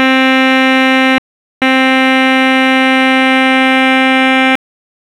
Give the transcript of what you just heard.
(no speech)